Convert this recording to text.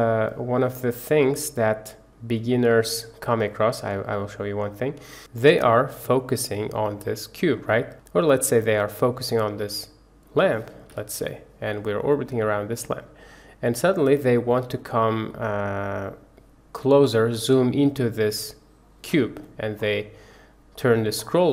one of the things that beginners come across, I will show you one thing. They are focusing on this cube, right? Or let's say they are focusing on this lamp, let's say, and we're orbiting around this lamp. And suddenly they want to come closer, zoom into this cube, and they turn the scroll